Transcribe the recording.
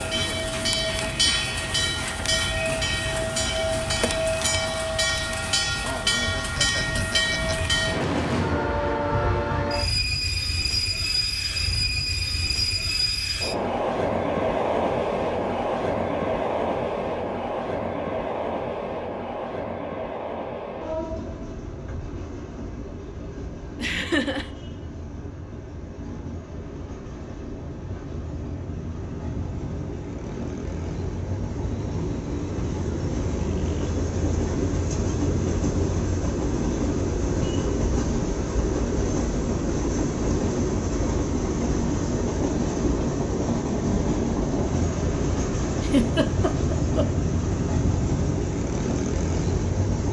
(no speech)